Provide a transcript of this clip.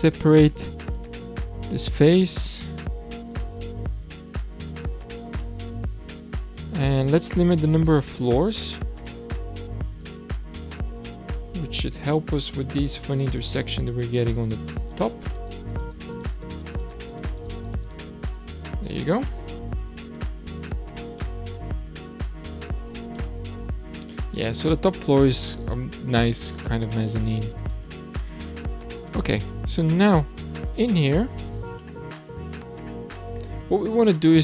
separate this face. And let's limit the number of floors, which should help us with these funny intersections that we're getting on the top. There you go. Yeah, so the top floor is a nice kind of mezzanine. Okay, so now in here, what we want to do is